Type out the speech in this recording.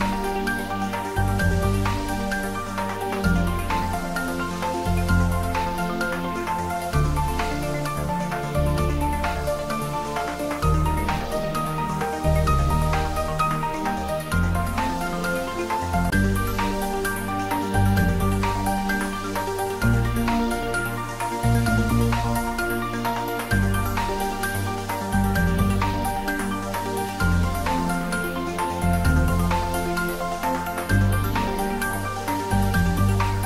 (no speech)